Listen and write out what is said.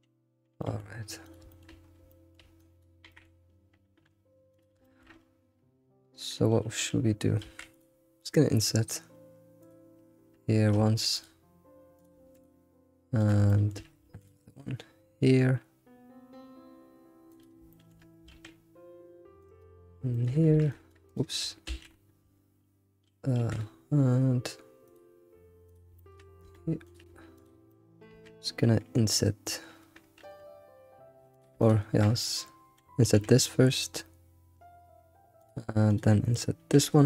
All right. So what should we do? Just gonna insert here once, and one here, and here. Whoops. And here. Just gonna insert, or yes, insert this first, and then insert this one.